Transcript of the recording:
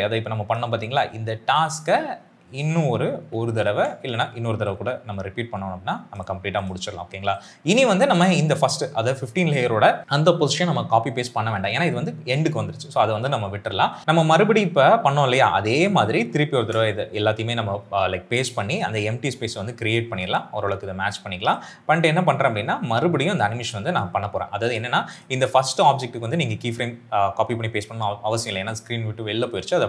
அதை இப்போ நம்ம பண்ணோம் பார்த்தீங்களா, இந்த டாஸ்க்கை இன்னும் ஒரு தடவை இல்லைனா இன்னொரு தடவை கூட நம்ம ரிப்பீட் பண்ணோம் அப்படின்னா நம்ம கம்ப்ளீட்டாக முடிச்சிடலாம். ஓகேங்களா? இனி வந்து நம்ம இந்த ஃபஸ்ட்டு அதாவது 15 லேயரோட அந்த பொசிஷன் நம்ம காப்பி பேஸ்ட் பண்ண வேண்டாம். ஏன்னா இது வந்து எண்டுக்கு வந்துருச்சு. ஸோ அதை வந்து நம்ம விட்டுடலாம். நம்ம மறுபடியும் இப்போ பண்ணோம் இல்லையா, அதே மாதிரி திருப்பி ஒரு தடவை இது எல்லாத்தையுமே நம்ம லைக் பேஸ்ட் பண்ணி அந்த எம்டி ஸ்பேஸ் வந்து கிரியேட் பண்ணிடலாம். ஓரளவுக்கு இதை மேட்ச் பண்ணிக்கலாம். பண்ணிட்டு என்ன பண்ணுறேன் அப்படின்னா மறுபடியும் அந்த அனிமேஷன் வந்து நான் பண்ண போகிறேன். அதாவது என்னன்னா இந்த ஃபஸ்ட் ஆப்ஜெக்ட்டுக்கு வந்து நீங்கள் கீ ஃப்ரேம் காப்பி பண்ணி பேஸ்ட் பண்ணணும் அவசியம் இல்லை. ஏன்னா ஸ்க்ரீன் விட்டு வெளில போயிடுச்சு. அதை